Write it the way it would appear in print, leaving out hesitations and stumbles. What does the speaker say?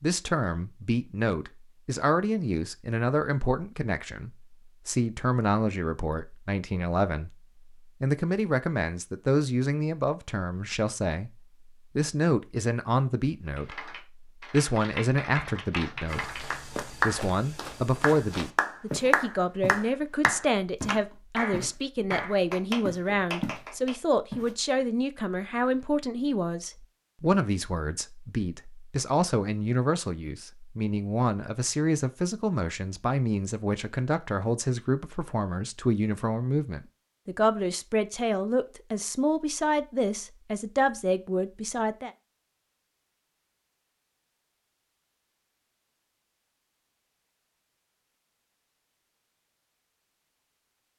This term, beat note, is already in use in another important connection. See Terminology Report, 1911. And the committee recommends that those using the above term shall say, this note is an on-the-beat note. This one is an after-the-beat note. This one, a before-the-beat. The turkey gobbler never could stand it to have others speak in that way when he was around, so he thought he would show the newcomer how important he was. One of these words, beat, is also in universal use, meaning one of a series of physical motions by means of which a conductor holds his group of performers to a uniform movement. The gobbler's spread tail looked as small beside this as a dove's egg would beside that.